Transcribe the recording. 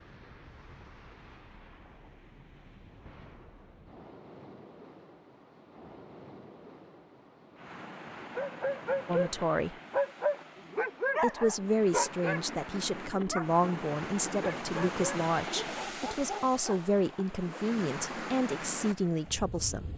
Dormitory. It was very strange that he should come to Longbourn instead of to Lucas Lodge. It was also very inconvenient and exceedingly troublesome.